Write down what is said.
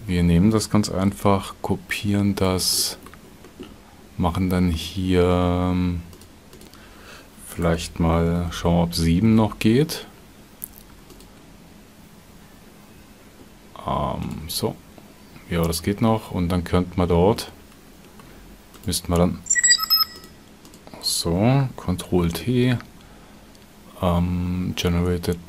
Wir nehmen das ganz einfach, kopieren das, machen dann hier vielleicht mal schauen, ob 7 noch geht. So, ja, das geht noch und dann könnte man dort, müssten wir dann so, Ctrl-T, Generated